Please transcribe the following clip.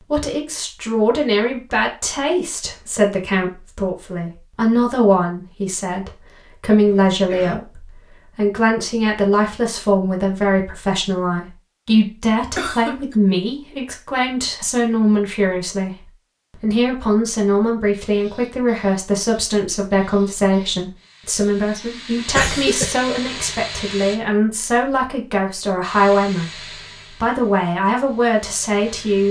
What extraordinary bad taste, said the Count thoughtfully. Another one, he said, coming leisurely up, and glancing at the lifeless form with a very professional eye. You dare to play with me? Exclaimed Sir Norman furiously. And hereupon Sir Norman briefly and quickly rehearsed the substance of their conversation. Some embarrassment. You attack me so unexpectedly, and so like a ghost or a highwayman. By the way, I have a word to say to you